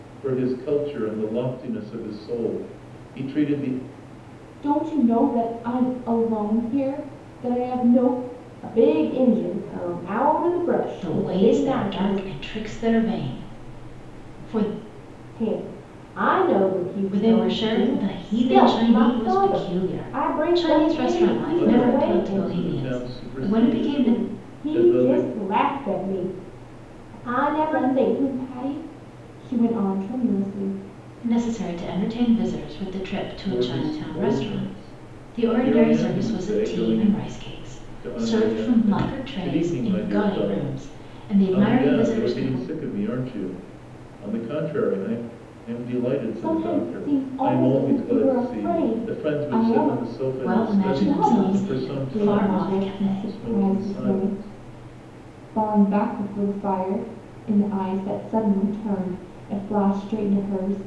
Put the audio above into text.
for his culture and the loftiness of his soul. He treated the... Don't you know that I'm alone here? That I have no... A big engine out in the brush. The way is that dark and tricks that are vain. For him, I know that he was... They were sure that the heathen Chinese was peculiar. Chinese restaurant life never appealed to Bohemians. And when it became... He just laughed at me. I never think, Patty, she went on tremulously, necessary to entertain visitors with the trip to a Chinatown restaurant. The ordinary service was of tea and rice cakes, served from lacquered trays in gaudy rooms, and the admiring visitors... You're getting sick of me, aren't you? On the contrary, I am delighted, said the doctor. I am always glad to see you. The friends would sit on the sofa and discuss for some time, smoking in silence. Falling back before the fire, in the eyes that suddenly turned and flashed straight into hers.